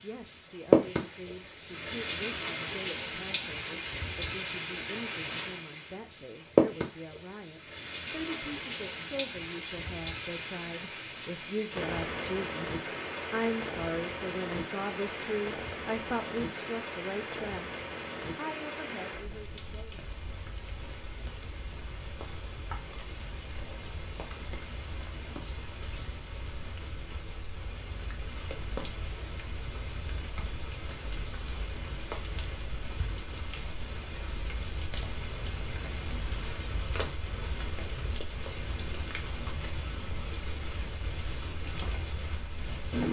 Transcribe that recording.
Yes, the others agreed we can't wait for the day of the Passover. If we should do anything to him on that day, there would be a riot. 30 pieces of silver you shall have, they cried, if you give us Jesus. I'm sorry, for when I saw this tree, I thought we'd struck the right track. High overhead, we heard the crowing of the